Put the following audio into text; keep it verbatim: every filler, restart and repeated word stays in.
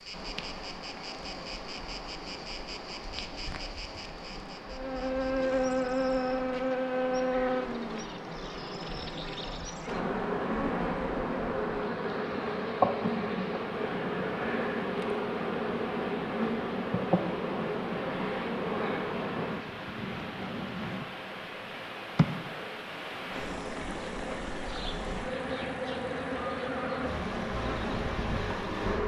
(no speech)